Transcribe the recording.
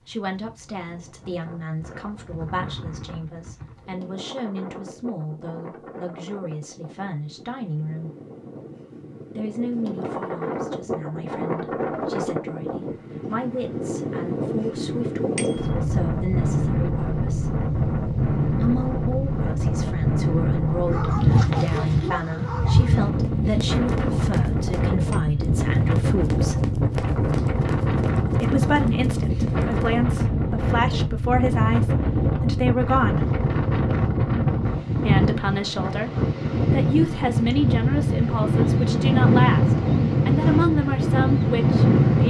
She went upstairs to the young man's comfortable bachelor's chambers and was shown into a small, though luxuriously furnished, dining room. "There is no need for laughs just now, my friend," she said dryly. "My wits and 4 swift horses will serve the necessary purpose." Among all Percy's friends who were enrolled under the daring banner, she felt that she would prefer to confide in Sir Andrew Ffoulkes. It was but an instant, a glance, a flash before his eyes, and they were gone. Hand upon his shoulder, that youth has many generous impulses which do not last, and that among them are some which,